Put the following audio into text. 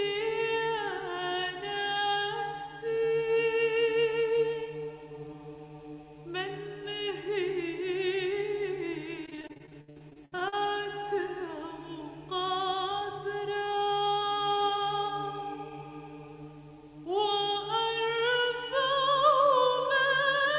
(no speech)